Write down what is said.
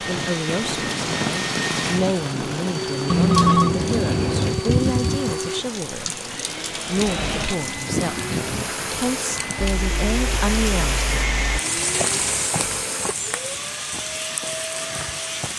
In Ariosto, no one believed in the wonders of the heroes or the ideals of chivalry, nor did the court himself. Hence, there is an air of unreality.